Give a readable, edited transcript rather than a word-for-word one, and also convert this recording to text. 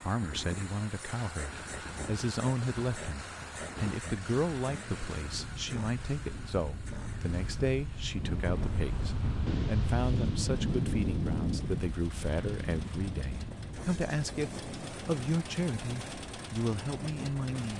Farmer said he wanted a cowherd, as his own had left him, and if the girl liked the place, she might take it. So, the next day, she took out the pigs, and found them such good feeding grounds that they grew fatter every day. Come to ask if, of your charity, you will help me in my need.